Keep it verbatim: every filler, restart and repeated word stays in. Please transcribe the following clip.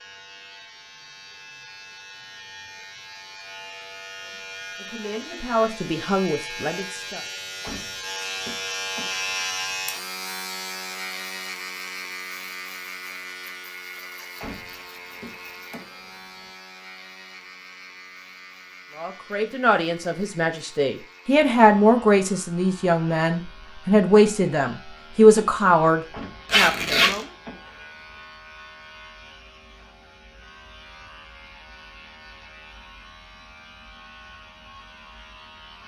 The command the palace to be hung with splendid stuff. Law craved an audience of His Majesty. He had had more graces than these young men, and had wasted them. He was a coward. Now,